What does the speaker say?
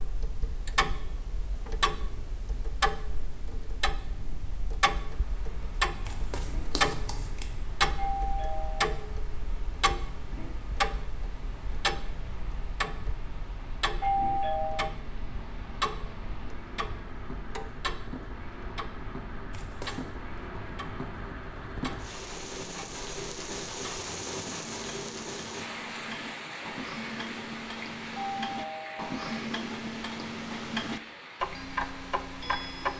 (no speech)